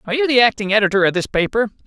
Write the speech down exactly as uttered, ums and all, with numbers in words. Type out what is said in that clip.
Are you the acting editor of this paper?